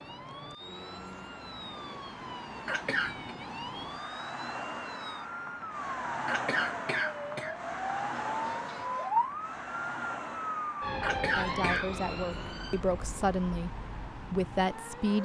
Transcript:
Our divers at work. They broke suddenly. With that speed